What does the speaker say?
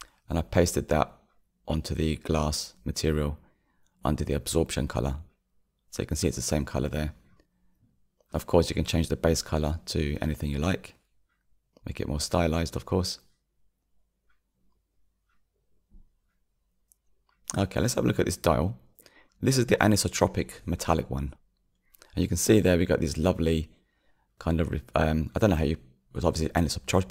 and I pasted that onto the glass material under the absorption color. So you can see it's the same color there. Of course, you can change the base color to anything you like. Make it more stylized, of course. Okay, let's have a look at this dial. This is the anisotropic metallic one. And you can see there we got these lovely kind of, I don't know how you, it's obviously anisotropic